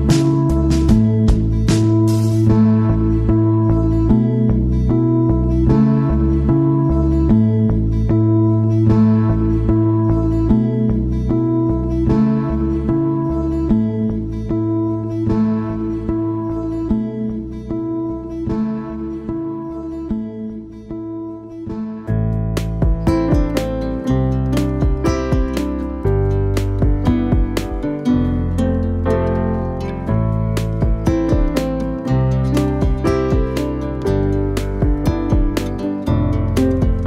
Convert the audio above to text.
(no speech)